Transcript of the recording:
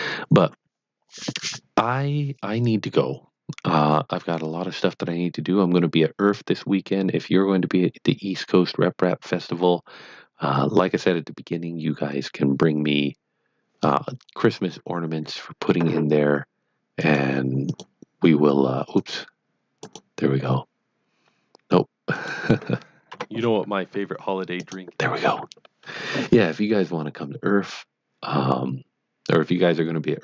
But I need to go. I've got a lot of stuff that I need to do. I'm going to be at IRF this weekend. If you're going to be at the East Coast Rep Rap Festival, like I said at the beginning, you guys can bring me Christmas ornaments for putting in there, and we will, oops, there we go. Nope. You know what my favorite holiday drink? There we go. Yeah, if you guys want to come to IRF, or if you guys are going to be at